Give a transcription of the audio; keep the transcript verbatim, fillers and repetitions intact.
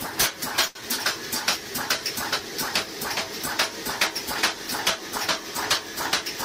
(no speech)